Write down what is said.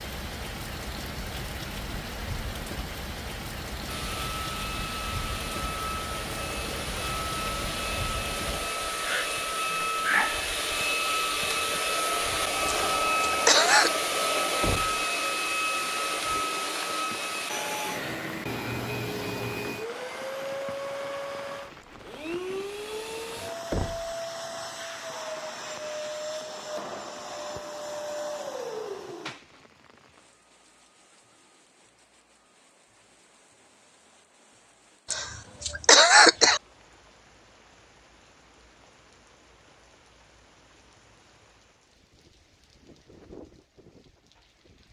(no speech)